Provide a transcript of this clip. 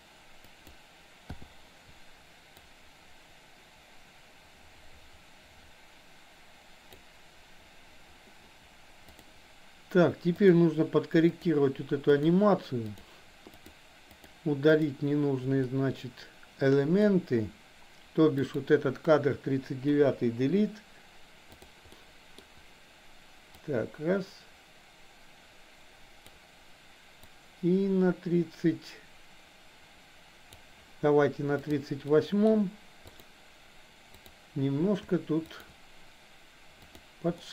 Так, теперь нужно подкорректировать вот эту анимацию. Удалить ненужные, значит, элементы. То бишь вот этот кадр 39 delete. Так, раз. И на 30. Давайте на 38. Немножко тут подшли.